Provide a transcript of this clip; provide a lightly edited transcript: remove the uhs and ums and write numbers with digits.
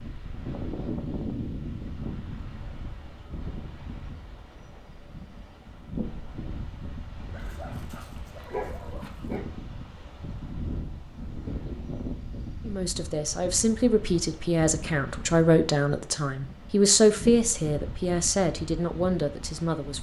Most of this, I have simply repeated Pierre's account, which I wrote down at the time. He was so fierce here that Pierre said he did not wonder that his mother was